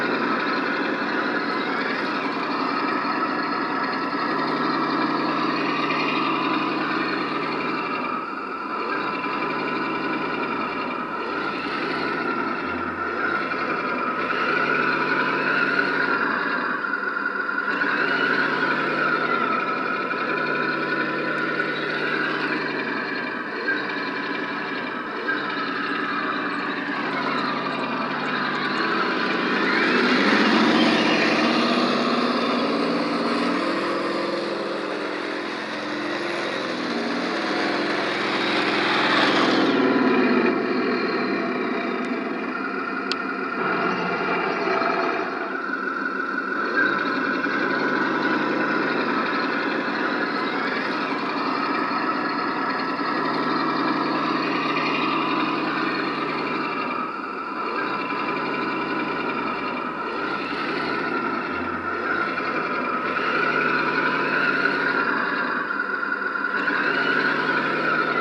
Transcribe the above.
(no speech)